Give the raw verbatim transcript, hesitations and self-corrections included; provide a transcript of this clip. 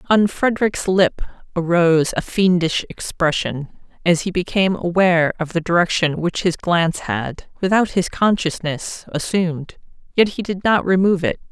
On Frederick's lip arose a fiendish expression, as he became aware of the direction which his glance had, without his consciousness, assumed. Yet he did not remove it.